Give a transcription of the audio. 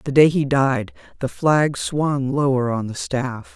The day he died, the flag swung lower on the staff.